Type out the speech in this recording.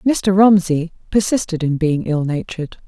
Mr. Romsey persisted in being ill-natured.